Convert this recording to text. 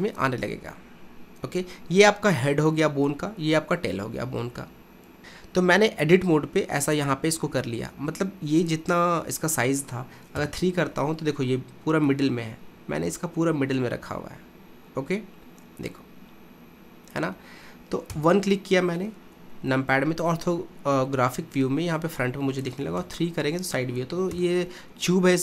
में आने लगेगा। ओके, ये आपका हेड हो गया बोन का, ये आपका टेल हो गया बोन का। तो मैंने एडिट मोड पे ऐसा यहाँ पे इसको कर लिया, मतलब ये जितना इसका साइज़ था, अगर 3 करता हूँ तो देखो ये पूरा मिडिल में है, मैंने इसका पूरा मिडिल में रखा हुआ है। ओके, देखो है ना। तो 1 क्लिक किया मैंने नमपैड में, तो ऑर्थोग्राफिक व्यू में यहाँ पे फ्रंट में मुझे दिखने लगा, और 3 करेंगे तो साइड व्यू। तो ये क्यूब है